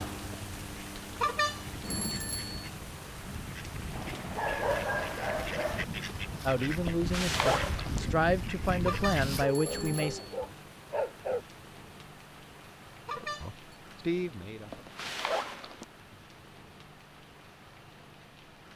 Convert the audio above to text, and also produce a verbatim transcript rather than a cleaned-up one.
Without even losing a step, strive to find a plan by which we may... Steve made up.